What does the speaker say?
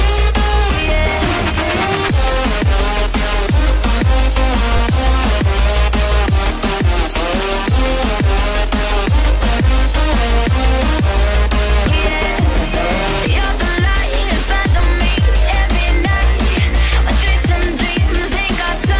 (no speech)